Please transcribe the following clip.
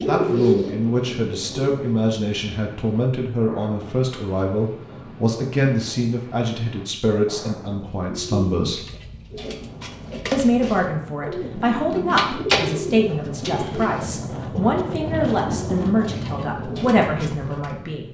That room in which her disturbed imagination had tormented her on her first arrival was again the scene of agitated spirits and unquiet slumbers. Has made a bargain for it by holding up, as a statement of its just price, 1 finger less than the merchant held up, whatever his number might be.